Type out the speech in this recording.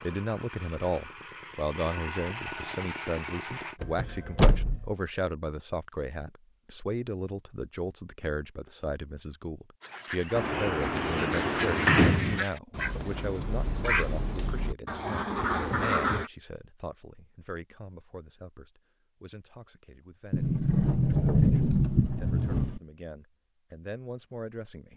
They did not look at him at all, while Don Jose, with the semi-translucent, waxy complexion, overshadowed by the soft gray hat, swayed a little to the jolts of the carriage by the side of Mrs. Gould. He had got the better of the internet staring now, of which I was not clever enough to appreciate it. The man, she said, thoughtfully, and very calm before this outburst, was intoxicated with vanity, then returning to them again, and then once more addressing me.